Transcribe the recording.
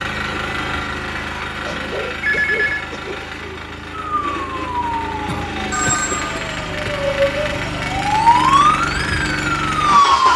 (no speech)